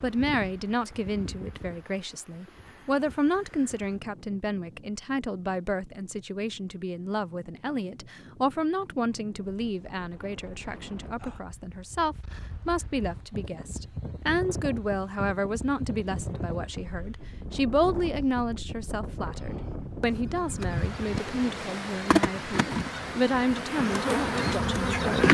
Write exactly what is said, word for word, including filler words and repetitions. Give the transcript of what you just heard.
But Mary did not give in to it very graciously, whether from not considering Captain Benwick entitled by birth and situation to be in love with an Elliot, or from not wanting to believe Anne a greater attraction to Uppercross than herself, must be left to be guessed. Anne's goodwill, however, was not to be lessened by what she heard. She boldly acknowledged herself flattered. When he does marry, you may depend upon her in my opinion, but I am determined not to watch him.